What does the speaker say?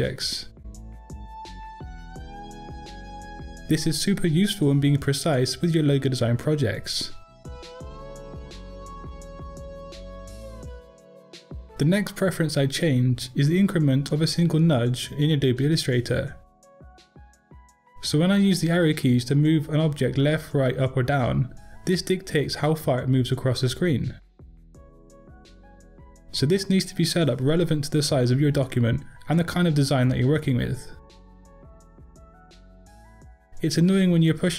objects. This is super useful in being precise with your logo design projects. The next preference I change is the increment of a single nudge in Adobe Illustrator. So when I use the arrow keys to move an object left, right, up or down, this dictates how far it moves across the screen. So this needs to be set up relevant to the size of your document and the kind of design that you're working with. It's annoying when you're pushing